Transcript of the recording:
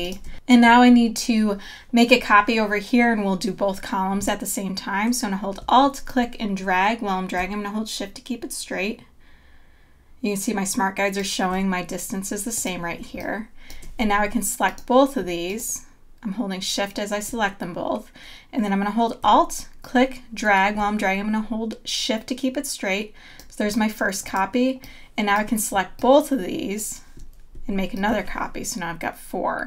And now I need to make a copy over here, and we'll do both columns at the same time. So I'm gonna hold Alt, click, and drag. While I'm dragging, I'm gonna hold Shift to keep it straight. You can see my smart guides are showing my distance is the same right here. And now I can select both of these. I'm holding Shift as I select them both. And then I'm gonna hold Alt, click, drag. While I'm dragging, I'm gonna hold Shift to keep it straight. So there's my first copy. And now I can select both of these and make another copy. So now I've got 4.